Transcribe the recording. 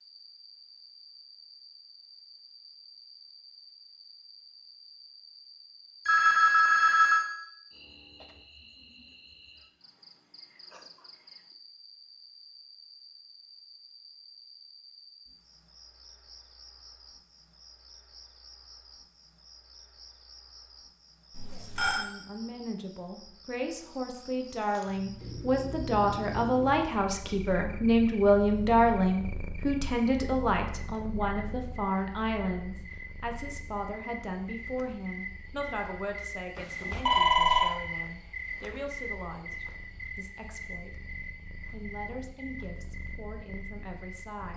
Unmanageable. Grace Horsley Darling was the daughter of a lighthouse keeper named William Darling, who tended a light on one of the Farne Islands, as his father had done before him. Not that I have a word to say against the Yankees, Miss Shirley, ma'am. They're real civilized. His exploit, and letters and gifts poured in from every side.